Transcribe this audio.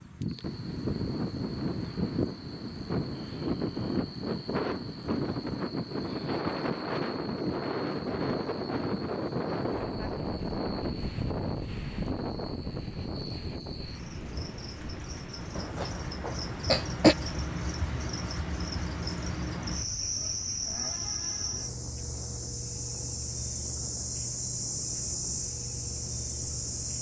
(no speech)